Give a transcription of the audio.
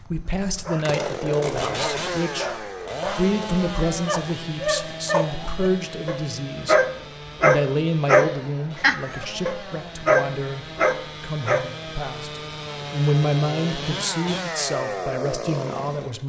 We passed the night at the old house, which, freed from the presence of the heaps, seemed purged of the disease, and I lay in my old room like a shipwrecked wanderer come home at last, and when my mind could soothe itself by resting on all that was